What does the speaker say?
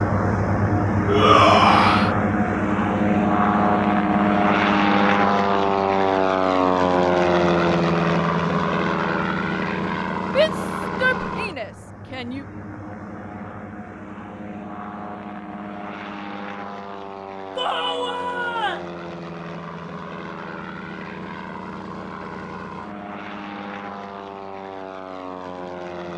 Mr. Penis, can you... Forward!